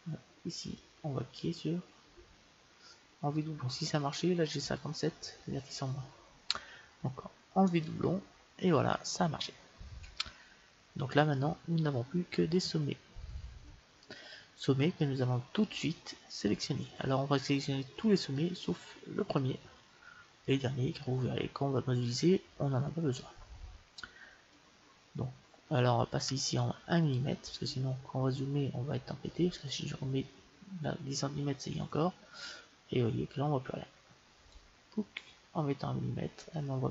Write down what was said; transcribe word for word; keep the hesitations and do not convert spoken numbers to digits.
Ici, on va cliquer sur enlever doublon. Si ça marchait, là j'ai cinquante-sept, c'est-à-dire qu'ils sont morts. Donc enlever doublon, et voilà, ça a marché. Donc là maintenant, nous n'avons plus que des sommets. Sommets que nous allons tout de suite sélectionner. Alors on va sélectionner tous les sommets, sauf le premier et le dernier, car vous verrez, quand on va modéliser, on n'en a pas besoin. Donc, alors on va passer ici en un millimètre, parce que sinon quand on va zoomer, on va être embêté, parce que si je remets là, dix centimètres, ça y est encore. Et vous voyez que là on voit plus rien. Donc, en mettant un millimètre, on voit